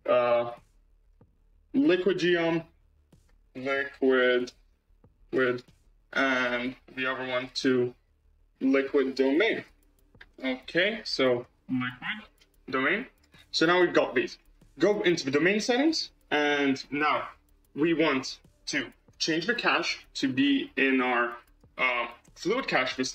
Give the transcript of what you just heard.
Liquidium, liquid, and the other one to liquid domain. Okay, so liquid domain. So now we've got these. Go into the domain settings, and now we want to change the cache to be in our fluid cache